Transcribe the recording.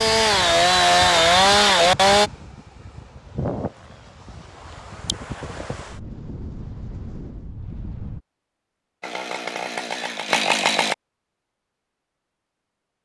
(no speech)